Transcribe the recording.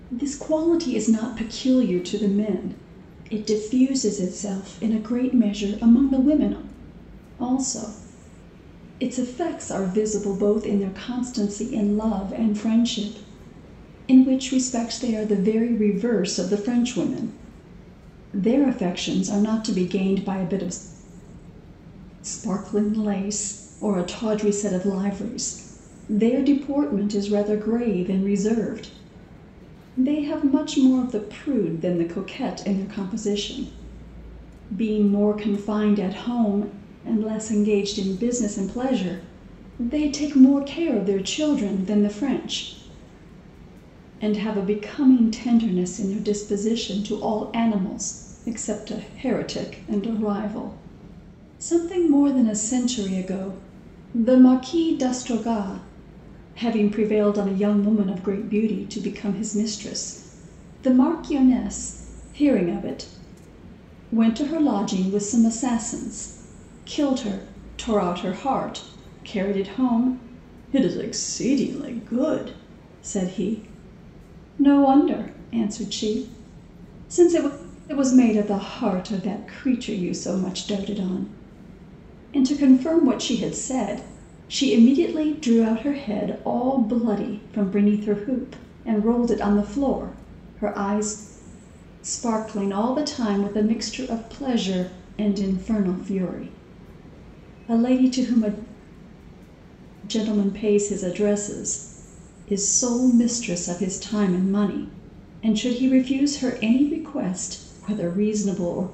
This quality is not peculiar to the men. It diffuses itself in a great measure among the women also. Its effects are visible both in their constancy in love and friendship, in which respects they are the very reverse of the French women. Their affections are not to be gained by a bit of sparkling lace or a tawdry set of liveries. Their deportment is rather grave and reserved. They have much more of the prude than the coquette in their composition. Being more confined at home and less engaged in business and pleasure, they take more care of their children than the French, and have a becoming tenderness in their disposition to all animals, except a heretic and a rival. Something more than a century ago, the Marquis d'Astrogas, having prevailed on a young woman of great beauty to become his mistress, the Marchioness, hearing of it, went to her lodging with some assassins, killed her, tore out her heart, carried it home. "It is exceedingly good," said he. "No wonder," answered she, "since it was made of the heart of that creature you so much doted on." And to confirm what she had said, she immediately drew out her head all bloody from beneath her hoop, and rolled it on the floor, her eyes sparkling all the time with a mixture of pleasure and infernal fury. A lady to whom a gentleman pays his addresses is sole mistress of his time and money, and should he refuse her any request, whether reasonable or